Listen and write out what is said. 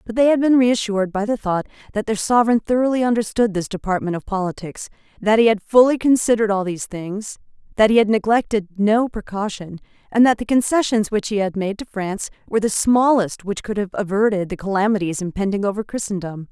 But they had been reassured by the thought that their sovereign thoroughly understood this department of politics, that he had fully considered all these things, that he had neglected no precaution, and that the concessions which he had made to France were the smallest which could have averted the calamities impending over Christendom.